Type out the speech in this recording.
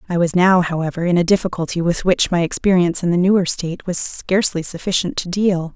I was now, however, in a difficulty with which my experience in the newer state was scarcely sufficient to deal.